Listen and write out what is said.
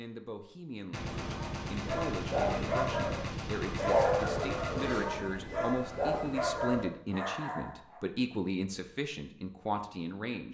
In the Bohemian language, in Polish and in Russian, there exist distinct literatures almost equally splendid in achievement, but equally insufficient in quantity and range.